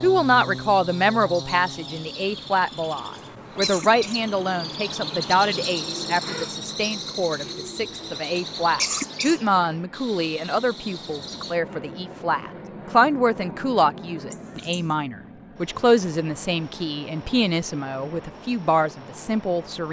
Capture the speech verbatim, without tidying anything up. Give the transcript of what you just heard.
Who will not recall the memorable passage in the A-flat Ballade, where the right hand alone takes up the dotted eighths after the sustained chord of the sixth of A-flat? Gutmann, Mikuli, and other pupils declare for the E-flat. Klindworth and Kullak use it in A minor, which closes in the same key and pianissimo with a few bars of the simple, serene